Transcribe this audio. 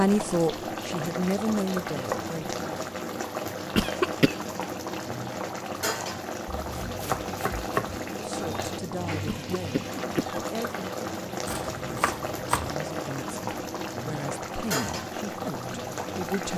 Annie thought she had never known a day greater. Sought to die with the day, whereas the pain she hoped would return.